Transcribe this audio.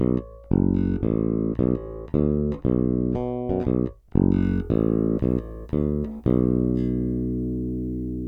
(no speech)